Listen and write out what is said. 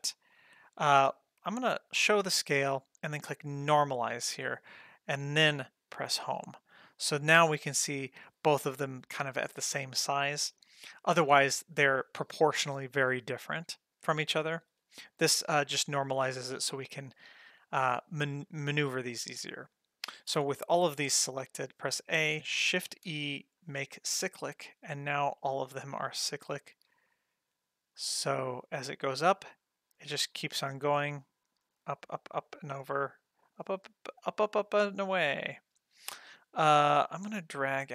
I'm going to show the scale and then click normalize here and then press home. So now we can see both of them kind of at the same size. Otherwise, they're proportionally very different from each other. This just normalizes it so we can maneuver these easier. So with all of these selected, press A, Shift E, make cyclic, and now all of them are cyclic. So as it goes up, it just keeps on going up, up, up, and over, up, up, up, up, up, and away. I'm going to drag